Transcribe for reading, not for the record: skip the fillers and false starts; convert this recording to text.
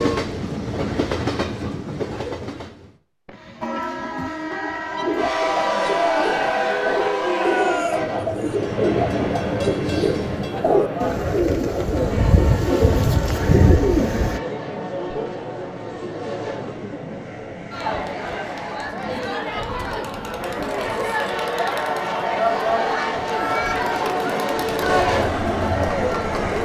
(no speech)